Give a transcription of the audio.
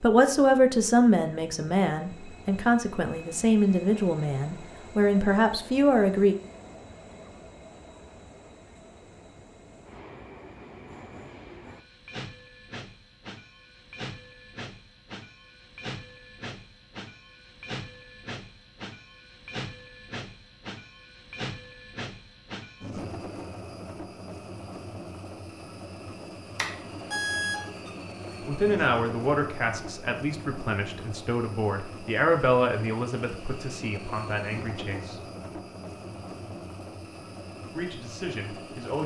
But whatsoever to some men makes a man, and consequently the same individual man, wherein perhaps few are agreed. Within an hour, the water casks at least replenished and stowed aboard, the Arabella and the Elizabeth put to sea upon that angry chase. To reach a decision is owed